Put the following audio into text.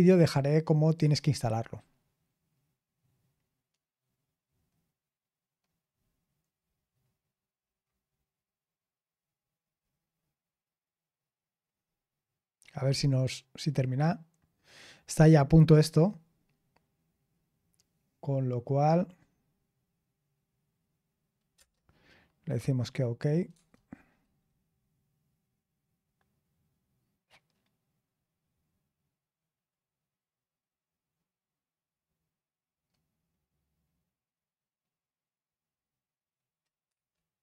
vídeo dejaré cómo tienes que instalarlo. A ver si termina. Está ya a punto esto. Con lo cual le decimos que OK.